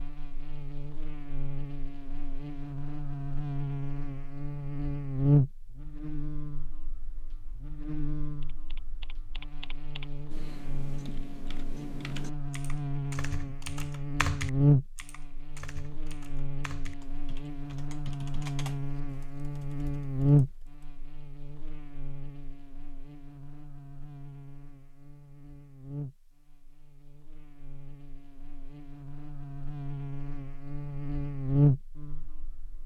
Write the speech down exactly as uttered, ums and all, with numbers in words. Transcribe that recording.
(no speech)